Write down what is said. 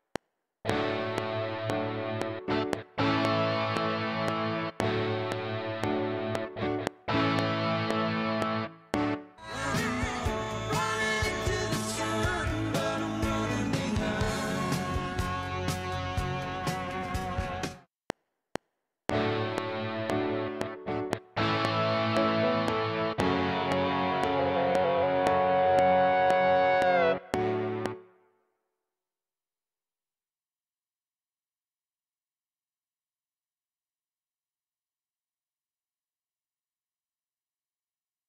(no speech)